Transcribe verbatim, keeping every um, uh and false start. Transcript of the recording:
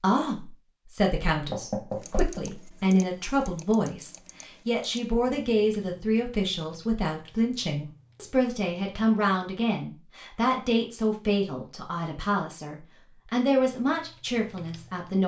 "Ah!" said the Countess, quickly and in a troubled voice, yet she bore the gaze of the three officials without flinching. His birthday had come round again, that date so fatal to Ida Palliser, and there was much cheerfulness at the Knoll.